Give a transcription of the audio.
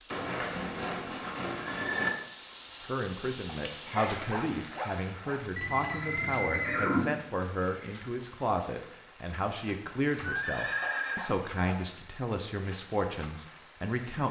her imprisonment, how the Caliph, having heard her talk in the tower, had sent for her into his closet, and how she had cleared herself. "Be so kind as to tell us your misfortunes, and recount